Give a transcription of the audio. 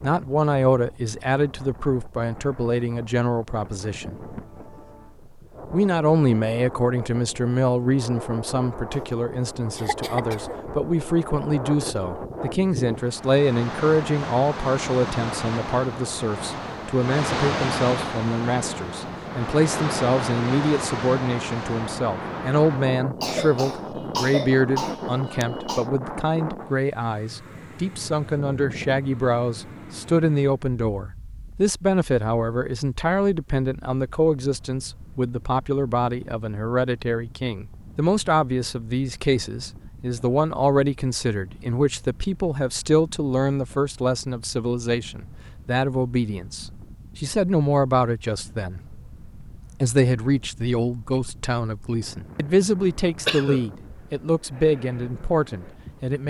Not one iota is added to the proof by interpolating a general proposition. We not only may, according to Mr. Mill, reason from some particular instances to others, but we frequently do so. The King's interest lay in encouraging all partial attempts on the part of the serfs to emancipate themselves from their masters, and place themselves in immediate subordination to himself. An old man, shriveled, gray-bearded, unkempt, but with kind gray eyes, deep sunken under shaggy brows, stood in the open door. This benefit, however, is entirely dependent on the coexistence with the popular body of an hereditary king. The most obvious of these cases is the one already considered, in which the people have still to learn the first lesson of civilization, that of obedience. She said no more about it just then, as they had reached the old ghost town of Gleason. It visibly takes the lead. It looks big and important, and it